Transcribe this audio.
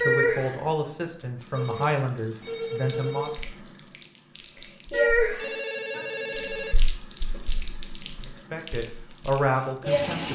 to withhold all assistance from the Highlanders, Ventimont. Here. Expected, a rabble contempted